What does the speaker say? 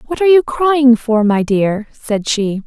"What are you crying for, my dear?" said she.